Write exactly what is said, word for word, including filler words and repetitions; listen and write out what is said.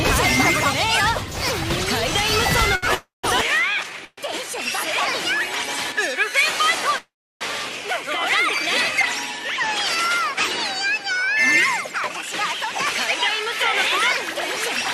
(no speech)